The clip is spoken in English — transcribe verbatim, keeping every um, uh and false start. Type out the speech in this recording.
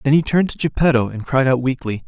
Then he turned to Geppetto and cried out weakly,